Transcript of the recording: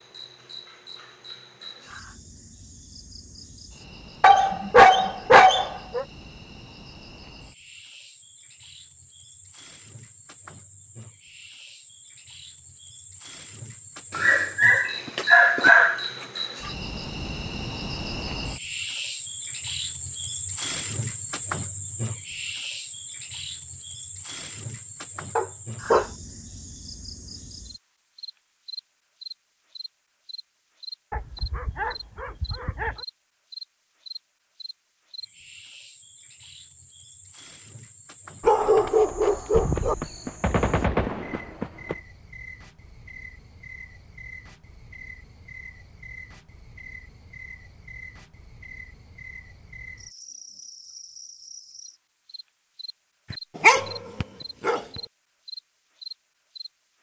(no speech)